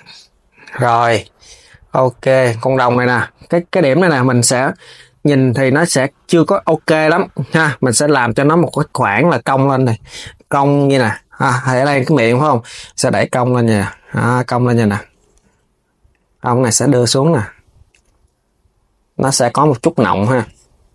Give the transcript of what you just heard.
Rồi, ok, con đồng này nè, cái điểm này nè mình sẽ nhìn thì nó sẽ chưa có ok lắm ha. Mình sẽ làm cho nó một cái khoảng là cong lên này, cong như nè, thấy ở đây cái miệng phải không? Sẽ đẩy cong lên nha, cong lên nha nè. Ống này sẽ đưa xuống nè, nó sẽ có một chút nọng ha.